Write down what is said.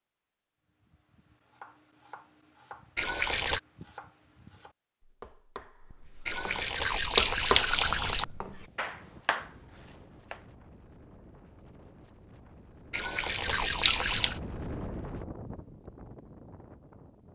(no speech)